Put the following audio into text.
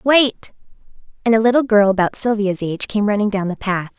Wait! And a little girl about Sylvia's age came running down the path.